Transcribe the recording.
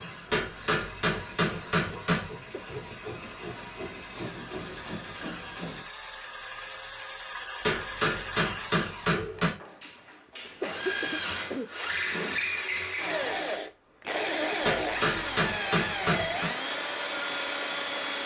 (no speech)